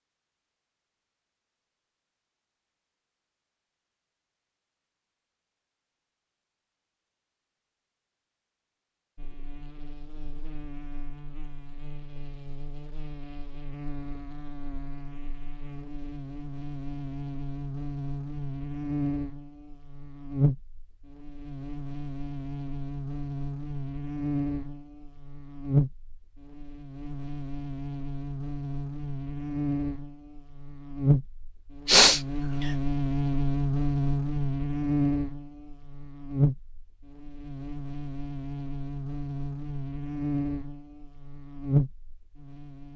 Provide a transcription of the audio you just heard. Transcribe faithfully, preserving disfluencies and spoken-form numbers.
(no speech)